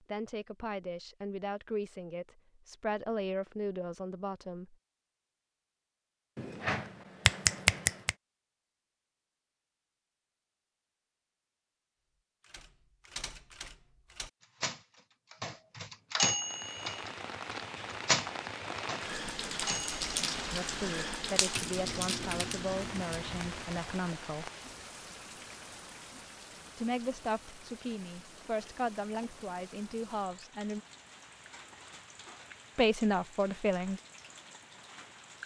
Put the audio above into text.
Then take a pie dish and without greasing it, spread a layer of noodles on the bottom. With food that is to be at once palatable, nourishing, and economical. To make the stuffed zucchini, first cut them lengthwise in 2 halves and space enough for the filling.